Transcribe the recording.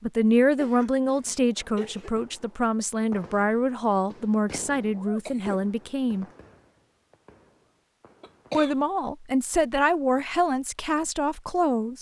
But the nearer the rumbling old stagecoach approached the promised land of Briarwood Hall, the more excited Ruth and Helen became. For them all, and said that I wore Helen's cast-off clothes.